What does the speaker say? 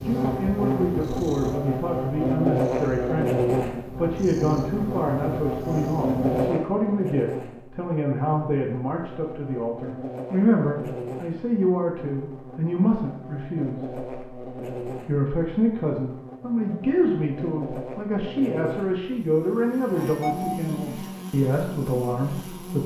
Inwardly deplored what he thought to be unnecessary tragedy, but she had gone too far not to explain all. She accordingly did, telling him how they had marched up to the altar. "Remember, I say you are to, and you mustn't refuse. Your affectionate cousin." Somebody gives me to him, like a she-ass or a she-goat or any other domestic animal. He asked with alarm. The